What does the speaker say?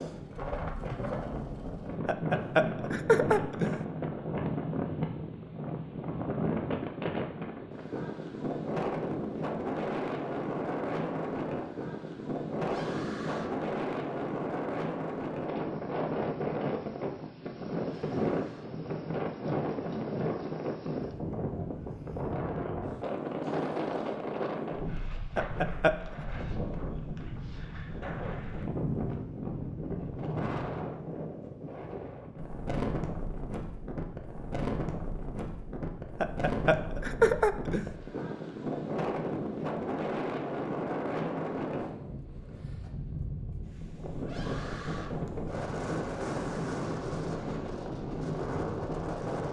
(no speech)